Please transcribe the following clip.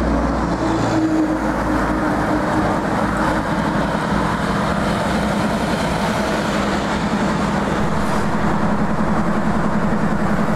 (no speech)